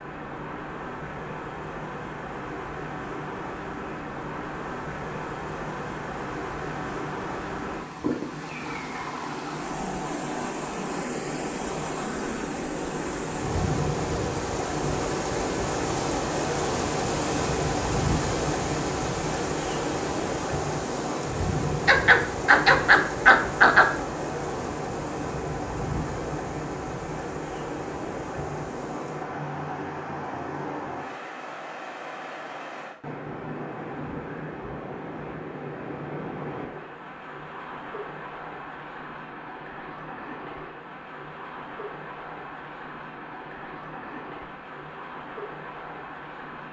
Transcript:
(no speech)